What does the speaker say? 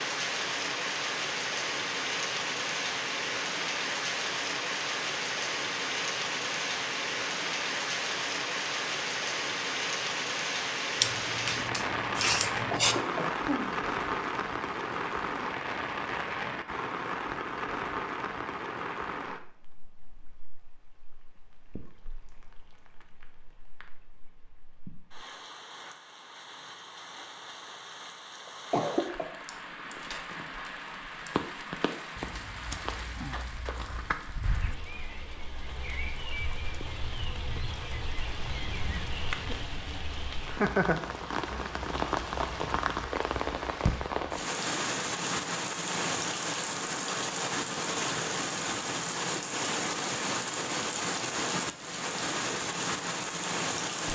(no speech)